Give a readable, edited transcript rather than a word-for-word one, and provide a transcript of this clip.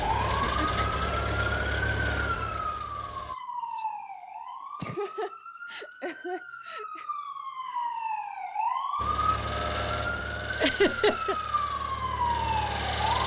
(no speech)